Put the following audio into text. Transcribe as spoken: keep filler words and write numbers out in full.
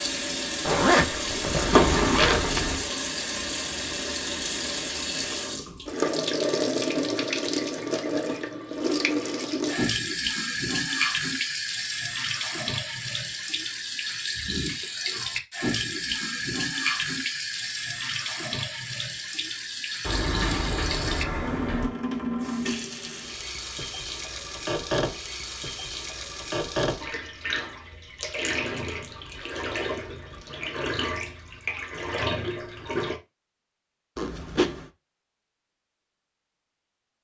(no speech)